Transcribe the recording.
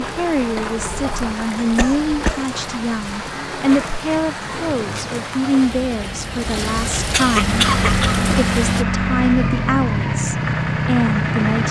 The harrier was sitting on her newly hatched young, and a pair of crows were feeding bears for the last time. It was the time of the owls and the night